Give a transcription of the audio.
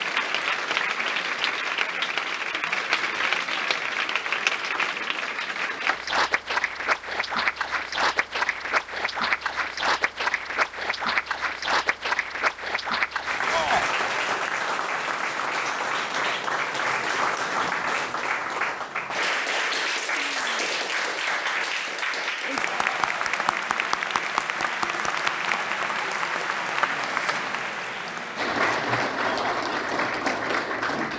(no speech)